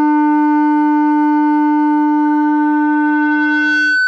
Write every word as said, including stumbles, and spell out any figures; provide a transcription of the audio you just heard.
(no speech)